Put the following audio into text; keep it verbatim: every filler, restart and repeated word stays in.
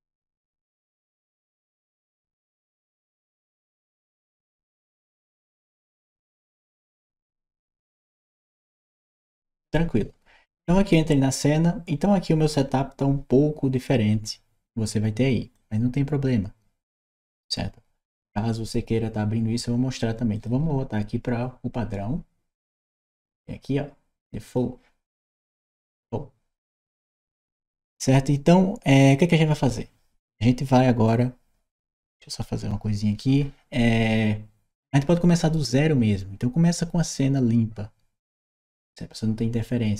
Tranquilo. Então aqui eu entrei na cena, então aqui o meu setup está um pouco diferente. Você vai ter aí, mas não tem problema, certo? Caso você queira estar tá abrindo isso, eu vou mostrar também. Então vamos voltar aqui para o padrão. E aqui, ó, default. Oh. Certo? Então, é, o que, é que a gente vai fazer? A gente vai agora, deixa eu só fazer uma coisinha aqui. É, a gente pode começar do zero mesmo. Então começa com a cena limpa. A pessoa não tem interferência.